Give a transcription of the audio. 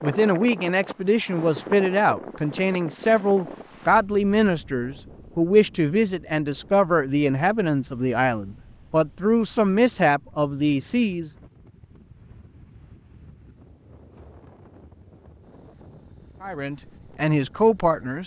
Within a week an expedition was fitted out, containing several godly ministers who wished to visit and discover the inhabitants of the island. But through some mishap of the seas, Tyrant and his co-partners